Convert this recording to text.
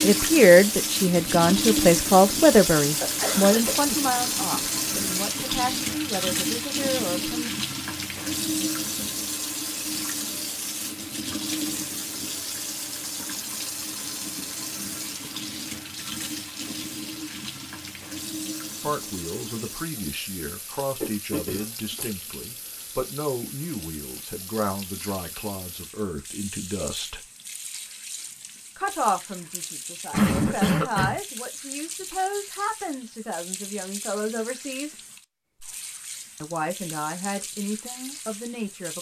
It appeared that she had gone to a place called Weatherbury, more than 20 miles off. In what capacity, whether as a visitor or Cartwheels of the previous year crossed each other distinctly, but no new wheels had ground the dry clods of earth into dust. Cut off from decent society and family ties, what do you suppose happens to thousands of young fellows overseas? My wife and I had anything of the nature of a